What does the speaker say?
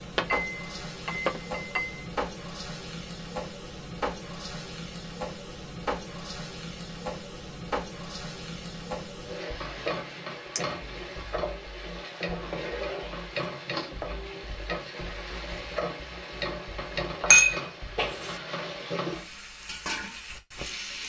(no speech)